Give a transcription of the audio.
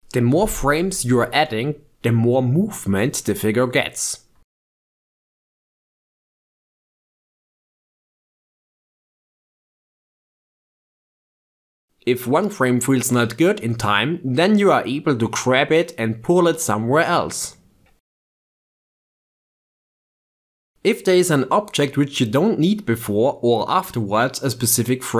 The more frames you are adding, the more movement the figure gets. If one frame feels not good in time, then you are able to grab it and pull it somewhere else. If there is an object which you don't need before or afterwards a specific frame